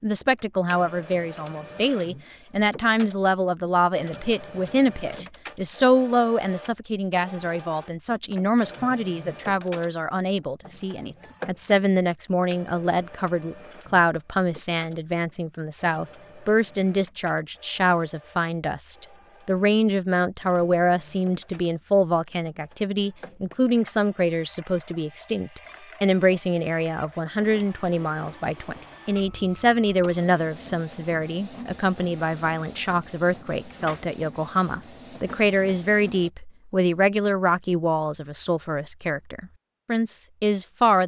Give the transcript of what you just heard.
The spectacle, however, varies almost daily, and at times the level of the lava in the pit within a pit is so low and the suffocating gases are evolved in such enormous quantities that travelers are unable to see anything. At 7 the next morning, a lead-covered cloud of pumice sand advancing from the south burst and discharged showers of fine dust. The range of Mount Tarawera seemed to be in full volcanic activity, including some craters supposed to be extinct, and embracing an area of 120 miles by 20. In 1870, there was another of some severity, accompanied by violent shocks of earthquake felt at Yokohama. The crater is very deep, with irregular rocky walls of a sulfurous character. The difference is far